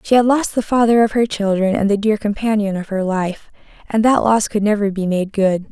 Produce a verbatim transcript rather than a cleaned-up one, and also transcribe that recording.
She had lost the father of her children and the dear companion of her life, and that loss could never be made good.